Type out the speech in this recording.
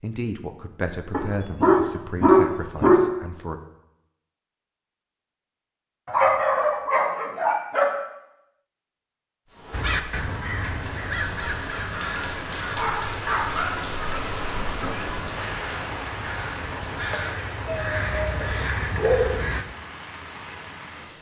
Indeed, what could better prepare them for the supreme sacrifice and for